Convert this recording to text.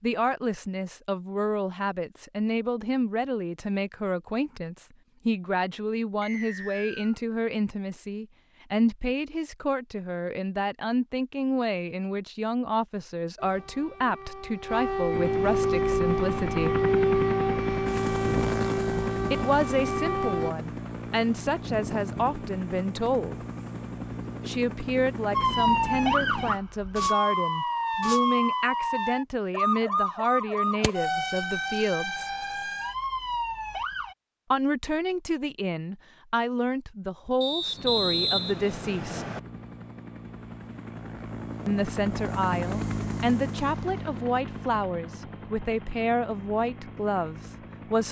The artlessness of rural habits enabled him readily to make her acquaintance. He gradually won his way into her intimacy, and paid his court to her in that unthinking way in which young officers are too apt to trifle with rustic simplicity. It was a simple one, and such as has often been told. She appeared like some tender plant of the garden, blooming accidentally amid the hardier natives of the fields. On returning to the inn, I learnt the whole story of the deceased. In the center aisle, and the chaplet of white flowers, with a pair of white gloves, was